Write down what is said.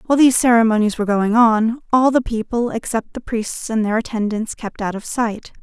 While these ceremonies were going on, all the people except the priests and their attendants kept out of sight.